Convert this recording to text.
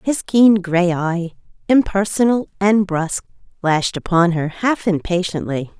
His keen gray eye, impersonal and brusque, lashed upon her half impatiently.